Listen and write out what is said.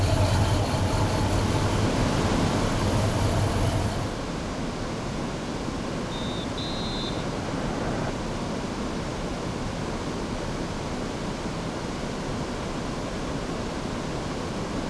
(no speech)